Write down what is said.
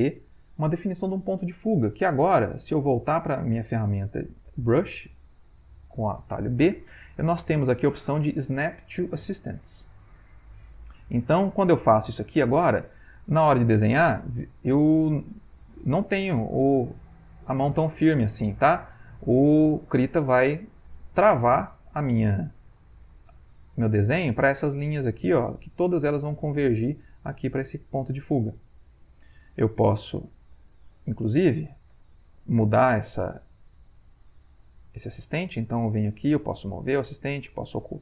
e uma definição de um ponto de fuga, que agora, se eu voltar para a minha ferramenta Brush, com o atalho B, nós temos aqui a opção de Snap to Assistance. Então, quando eu faço isso aqui agora, na hora de desenhar, eu não tenho a mão tão firme assim, tá? O Krita vai travar meu desenho para essas linhas aqui, ó, que todas elas vão convergir aqui para esse ponto de fuga. Eu posso, inclusive, mudar esse assistente, então eu venho aqui, eu posso mover o assistente, posso ocultar